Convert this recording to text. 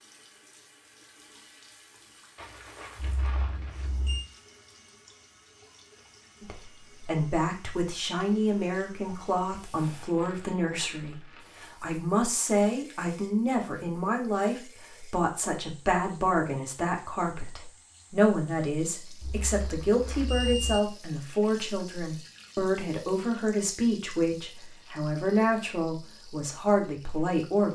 And backed with shiny American cloth on the floor of the nursery. I must say, I've never in my life bought such a bad bargain as that carpet. No one, that is, except the guilty bird itself and the 4 children. Bird had overheard a speech which, however natural, was hardly polite or